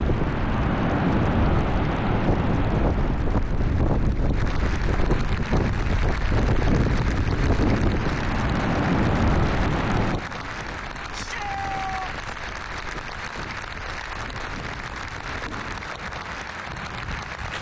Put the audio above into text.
(no speech)